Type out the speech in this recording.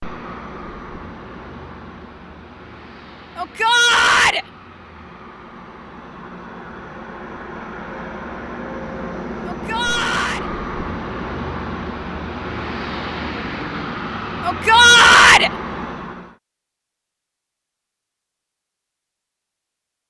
Oh, God! Oh, God! Oh, God!